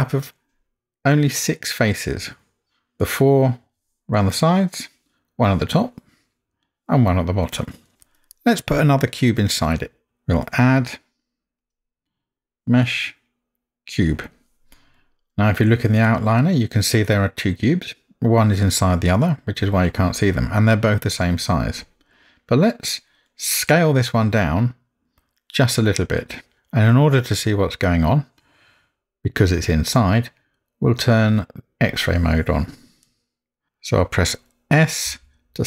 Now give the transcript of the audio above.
up of only 6 faces. The 4 around the sides, 1 at the top, and 1 at the bottom. Let's put another cube inside it. We'll add mesh cube. Now if you look in the outliner, you can see there are 2 cubes. One is inside the other, which is why you can't see them, and they're both the same size. But let's scale this one down just a little bit. And in order to see what's going on, because it's inside, we'll turn X-ray mode on. So I'll press S to